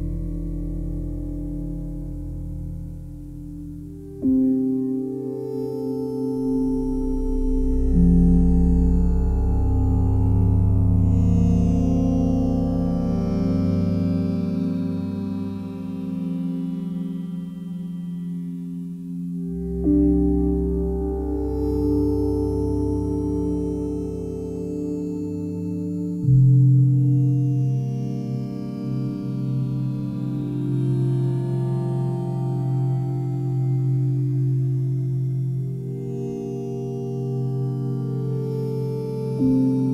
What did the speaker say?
(no speech)